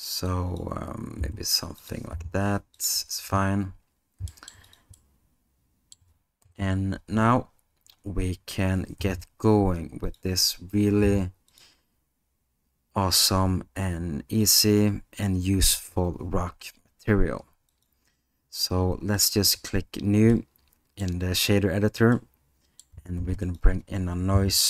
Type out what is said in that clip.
So maybe something like that is fine. And now we can get going with this really awesome and easy and useful rock material. So let's just click new in the shader editor, and we're going to bring in a noise